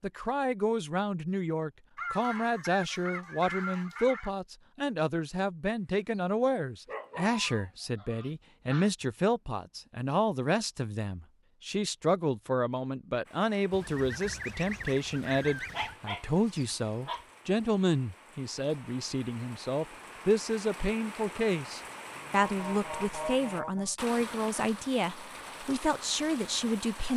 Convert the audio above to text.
The cry goes round New York. Comrades Asher, Waterman, Philpotts, and others have been taken unawares. Asher, said Betty, and Mr. Philpotts, and all the rest of them. She struggled for a moment, but unable to resist the temptation, added, I told you so. Gentlemen, he said, reseating himself, this is a painful case. Rather looked with favor on the Story Girl's idea. We felt sure that she would do